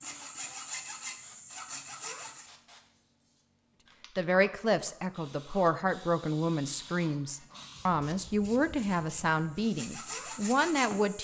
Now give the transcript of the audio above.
The very cliffs echoed the poor heartbroken woman's screams. "Promise you were to have a sound beating, one that would